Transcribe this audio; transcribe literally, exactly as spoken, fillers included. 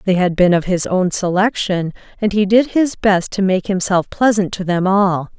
They had been of his own selection, and he did his best to make himself pleasant to them all.